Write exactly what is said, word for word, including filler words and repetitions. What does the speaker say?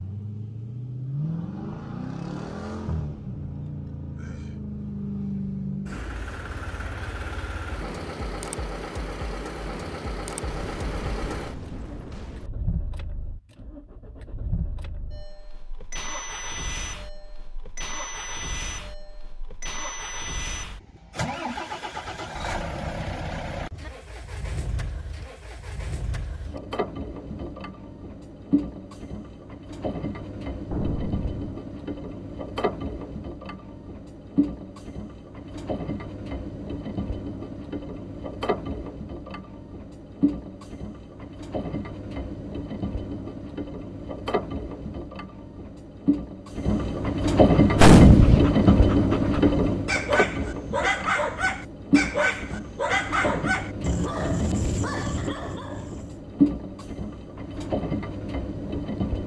(no speech)